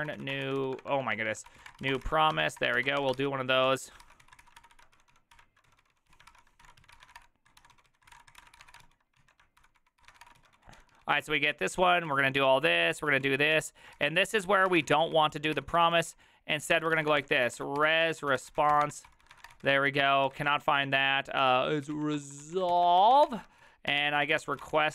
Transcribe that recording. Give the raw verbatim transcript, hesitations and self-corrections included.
New, oh my goodness. New promise. There we go. We'll do one of those. All right, so we get this one. We're going to do all this. We're going to do this. And this is where we don't want to do the promise. Instead, we're going to go like this. Res response. There we go. Cannot find that. Uh, it's resolve. And I guess request.